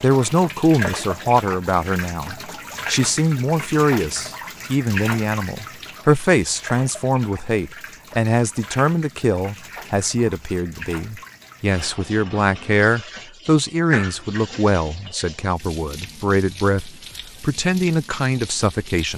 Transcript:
There was no coolness or hauteur about her now. She seemed more furious, even than the animal. Her face transformed with hate, and as determined to kill as he had appeared to be. "Yes, with your black hair, those earrings would look well," said Cowperwood, bated breath, pretending a kind of suffocation.